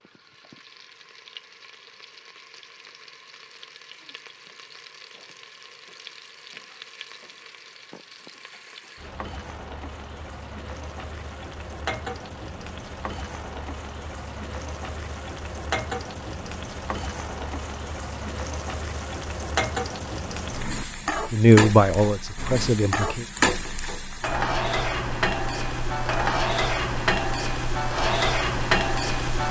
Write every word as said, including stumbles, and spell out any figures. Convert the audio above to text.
New by all its oppressive implications.